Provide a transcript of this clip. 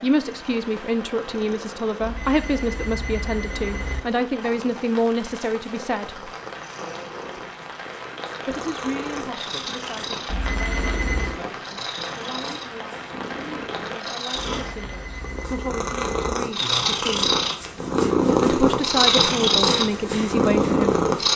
You must excuse me for interrupting you, Mrs. Tulliver. I have business that must be attended to, and I think there is nothing more necessary to be said. But it is really impossible to decide the issue without running to this question. The land, the light, and the influence are like messengers, not always easy to read or to see. But push aside the table to make an easy way for him.